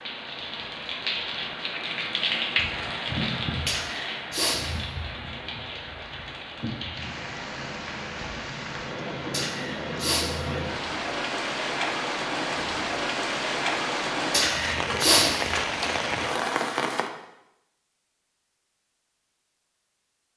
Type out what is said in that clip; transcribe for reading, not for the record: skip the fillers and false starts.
(no speech)